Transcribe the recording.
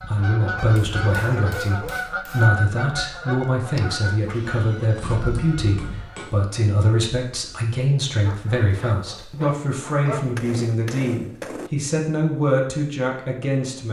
I will not boast of my handwriting. Neither that nor my face have yet recovered their proper beauty, but in other respects I gain strength very fast. Not refrain from abusing the Dean. He said no word to Jack against me.